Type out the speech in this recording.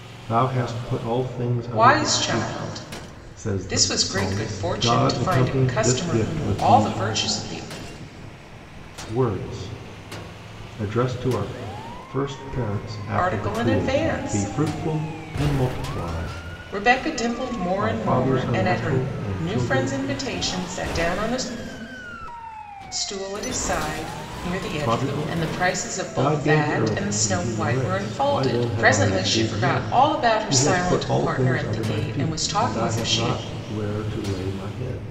Thou hast put all things under Wise child, says this was great good fortune to find a customer who knew all the virtues of the words addressed to our first parents after article in advance. Be fruitful and multiply. Rebecca dimpled more and more, and at her new friend's invitation sat down on a stool at his side near the edge, and the prices of both that and the Snow White were unfolded. Presently she forgot all about her silent partner at the gate and was talking as if she